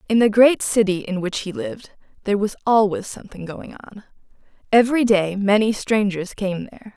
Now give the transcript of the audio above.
In the great city in which he lived, there was always something going on. Every day, many strangers came there.